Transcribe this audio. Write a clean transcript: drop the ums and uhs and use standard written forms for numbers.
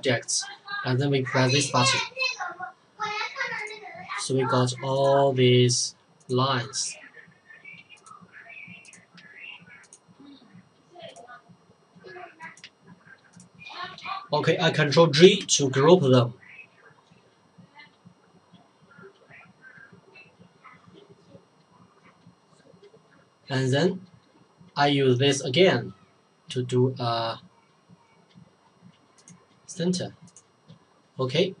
objects, and then we press this button. So we got all these lines. Okay, I Control G to group them. And then I use this again to do a center. Okay,